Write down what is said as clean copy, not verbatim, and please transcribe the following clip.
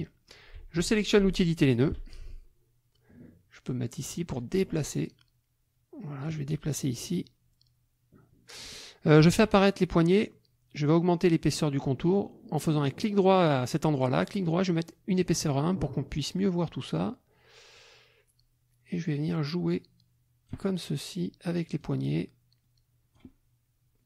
Je sélectionne l'outil éditer les nœuds. Je peux me mettre ici pour déplacer. Voilà, je vais déplacer ici. Je fais apparaître les poignées. Je vais augmenter l'épaisseur du contour en faisant un clic droit à cet endroit-là. Clic droit, je vais mettre une épaisseur 1 pour qu'on puisse mieux voir tout ça. Et je vais venir jouer comme ceci avec les poignées.